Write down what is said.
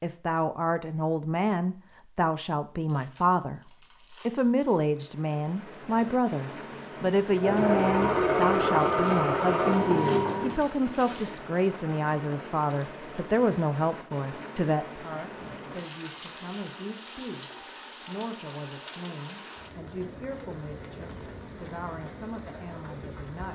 If thou art an old man, thou shalt be my father; if a middle-aged man, my brother; but if a young man, thou shalt be my husband dear." He felt himself disgraced in the eyes of his father, but there was no help for it. To that park there used to come a huge beast, Norka was its name, and do fearful mischief, devouring some of the animals every night.